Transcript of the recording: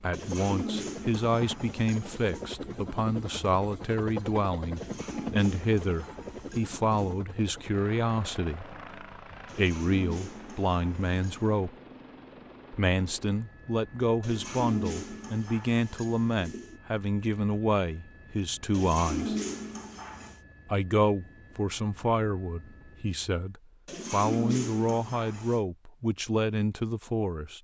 At once his eyes became fixed upon the solitary dwelling, and hither he followed his curiosity. A real blind man's rope! Manstin let go his bundle and began to lament having given away his 2 eyes. "I go for some firewood," he said, following the rawhide rope which led into the forest.